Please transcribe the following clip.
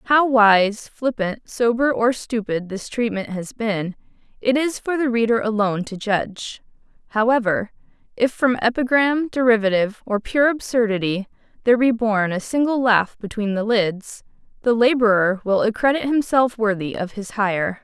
How wise, flippant, sober, or stupid this treatment has been, it is for the reader alone to judge. However, if from epigram, derivative, or pure absurdity there be born a single laugh between the lids, the laborer will accredit himself worthy of his hire.